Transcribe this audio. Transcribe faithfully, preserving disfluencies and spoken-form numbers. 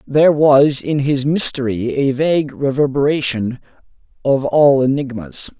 There was in his mystery a vague reverberation of all enigmas.